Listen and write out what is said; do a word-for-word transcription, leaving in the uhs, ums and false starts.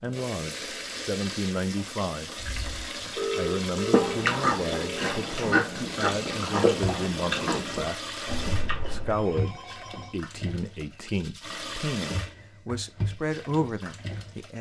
and large, seventeen ninety-five. I remember pulling away, proposed to add another remarkable fact. Scoured, eighteen eighteen. Paint was spread over them. The